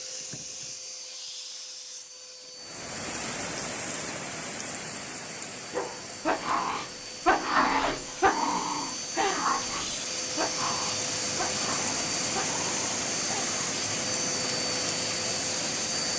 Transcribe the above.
(no speech)